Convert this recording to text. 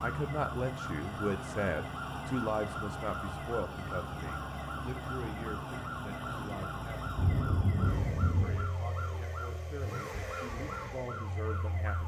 I could not lynch you, Wood said. 2 lives must not be spoiled because of me. Live through a year thinking that 2 lives have to be spoiled. Talking yet more clearly, he least of all deserved unhappiness.